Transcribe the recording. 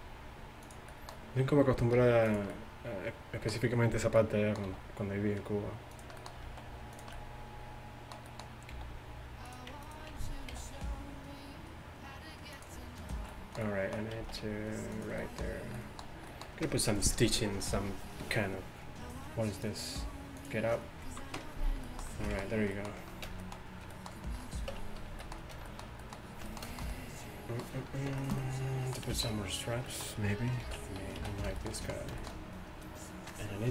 Nunca me acostumbré específicamente a esa parte cuando viví en Cuba. Alright, I need to right there. I'm gonna put some stitching, some kind of, what is this? Get up. Alright, there you go. To put some more straps, maybe. I like this guy. And I need